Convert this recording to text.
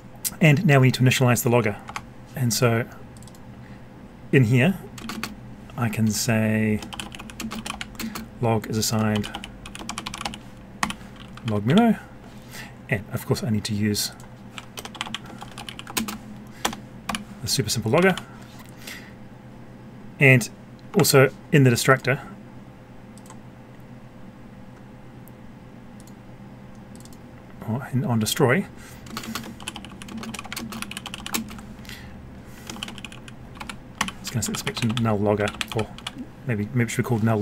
And now we need to initialize the logger. And so in here, I can say log is assigned log minnow. And of course I need to use the super simple logger. And also in the distractor, or on destroy, it's going to expect null logger, or maybe it should be called null